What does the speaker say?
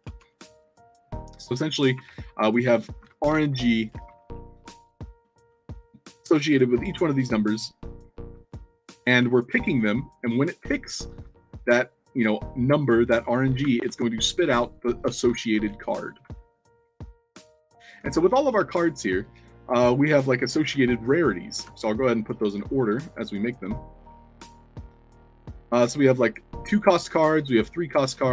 So essentially, we have RNG associated with each one of these numbers, and we're picking them. And when it picks that number, that RNG, it's going to spit out the associated card. And so with all of our cards here, we have like associated rarities. So I'll go ahead and put those in order as we make them. So we have like 2-cost cards, we have 3-cost cards.